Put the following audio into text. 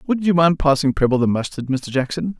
Would you mind passing Prebble the mustard, Mr. Jackson?